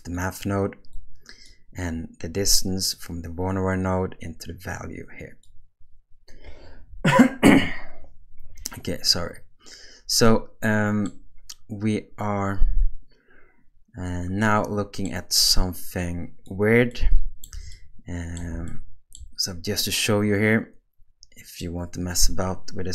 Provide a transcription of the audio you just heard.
the math node, and the distance from the born-aware node into the value here. Okay, sorry. So we are now looking at something weird. So just to show you here, if you want to mess about with this